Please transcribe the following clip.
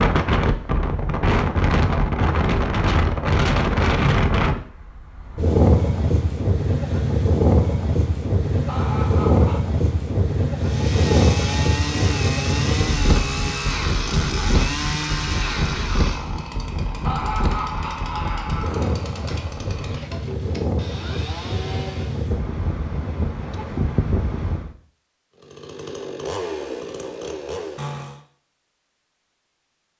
(no speech)